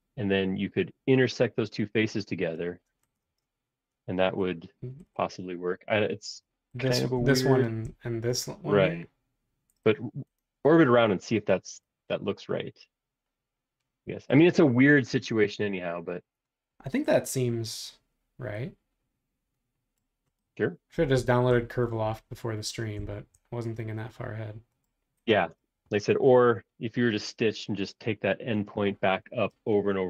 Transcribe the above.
and then you could intersect those two faces together, and that would possibly work. It's kind of a weird... This one and this one? Right. But orbit around and see if that looks right. Yes. I mean, it's a weird situation anyhow, but... I think that seems right. Sure. Should have just downloaded Curveloft before the stream, but I wasn't thinking that far ahead. Yeah. Like I said, or if you were to stitch and just take that endpoint back up over and over